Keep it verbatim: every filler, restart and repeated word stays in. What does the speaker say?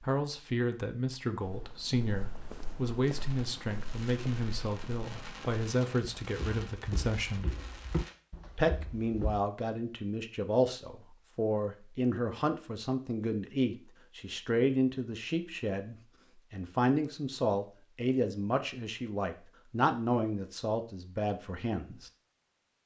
Charles feared that Mister Gould, Senior was wasting his strength and making himself ill by his efforts to get rid of the concession. Peck, meanwhile, got into mischief also, for in her hunt for something good to eat, she strayed into the sheep shed, and finding some salt, ate as much as she liked, not knowing that salt is bad for hens.